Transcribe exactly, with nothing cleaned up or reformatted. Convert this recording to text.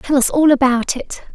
Tell us all about it.